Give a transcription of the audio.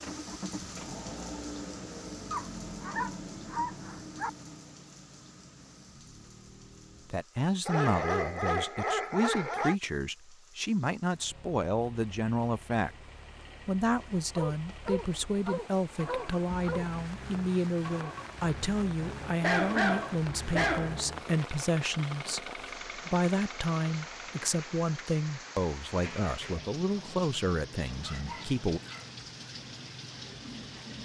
that as the mother of those exquisite creatures, she might not spoil the general effect. When that was done, they persuaded Elphick to lie down in the inner room. I tell you, I had all Maitland's papers and possessions. By that time, except one thing. Those like us look a little closer at things and keep away.